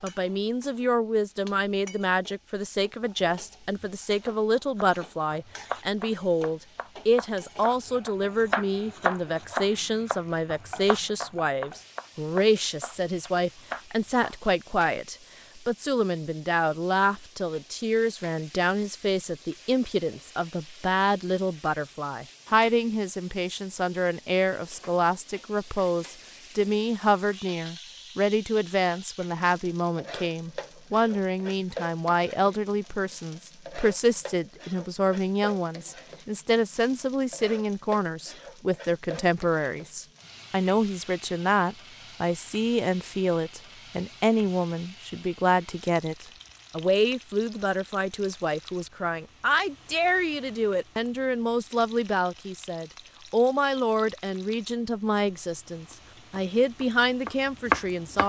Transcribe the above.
But by means of your wisdom I made the magic for the sake of a jest and for the sake of a little butterfly, and behold, it has also delivered me from the vexations of my vexatious wives." "Gracious!" said his wife, and sat quite quiet. But Sulayman bin Daoud laughed till the tears ran down his face at the impudence of the bad little butterfly. Hiding his impatience under an air of scholastic repose, Demi hovered near, ready to advance when the happy moment came, wondering meantime why elderly persons persisted in absorbing young ones, instead of sensibly sitting in corners with their contemporaries. "I know he's rich in that. I see and feel it, and any woman should be glad to get it." Away flew the butterfly to his wife, who was crying, "I dare you to do it!" Tender and most lovely Balaki said, "O my lord and regent of my existence, I hid behind the camphor tree and saw